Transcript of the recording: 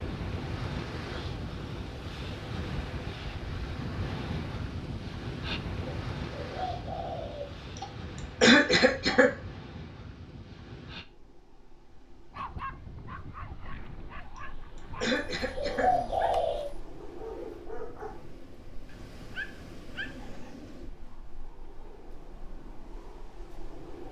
(no speech)